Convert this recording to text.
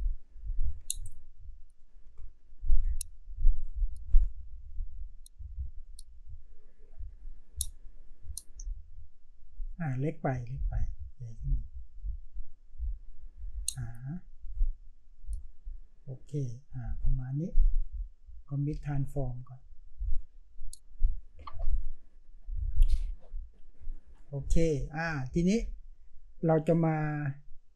เล็กไปใหญ่ขึ้นโอเคประมาณนี้คอมมิตทรานส์ฟอร์มก่อนโอเคทีนี้เราจะมา